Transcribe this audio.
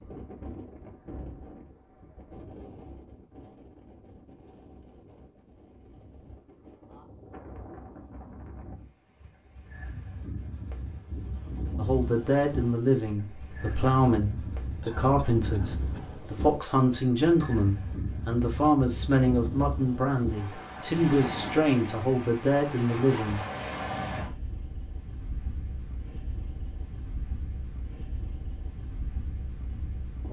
Behold the dead and the living, the ploughmen, the carpenters, the fox-hunting gentlemen, and the farmers smelling of mud and brandy. Timbers strain to hold the dead and the living.